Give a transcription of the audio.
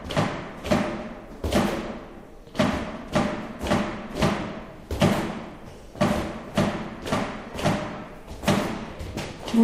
(no speech)